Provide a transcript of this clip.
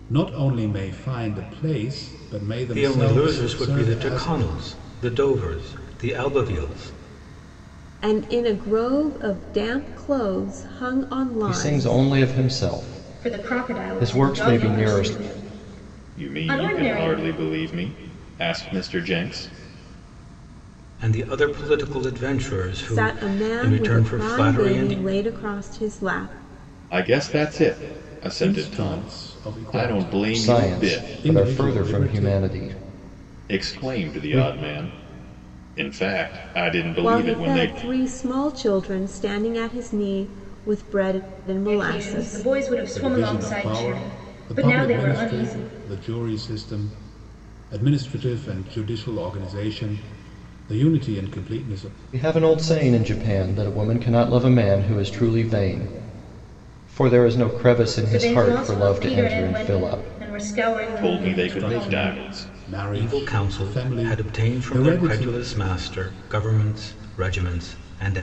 not only may find a place, but may themselves... The only losers would be the Tyrconnells, the Dovers, the Albavilles. And in a grove of damp clothes hung on lines... He sings only of himself. For the crocodile... His works may be nearest... You mean you can hardly believe me? Asked Mr. Jenks. And the other political adventurers who, sat a man in return for flattery and... laid across his lap. I guess that's it, assented Thomas. I don't blame you a bit. But are further from humanity. Exclaimed the odd man. In fact, I didn't believe it when they... While he fed 3 small children standing at his knee with bread and molasses. The boys would have swum alongside cheering, but now they were uneasy. The jury system, administrative and judicial organization, the unity and completeness of... We have an old saying in Japan that a woman cannot love a man who is truly vain, for there is no crevice in his heart for love to enter and fill up. Told me they could make diamonds. Evil counsel had obtained from their credulous master governments, regiments,